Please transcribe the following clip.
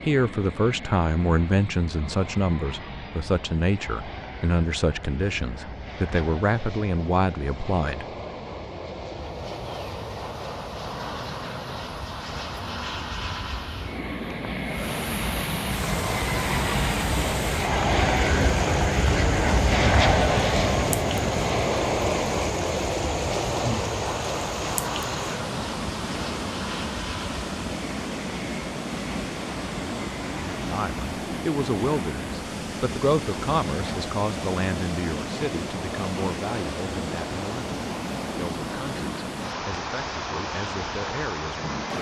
Here, for the first time, were inventions in such numbers, of such a nature, and under such conditions, that they were rapidly and widely applied. It was a wilderness, but the growth of commerce has caused the land in New York City to become more valuable than that in London. The older countries, as effectively as if their areas were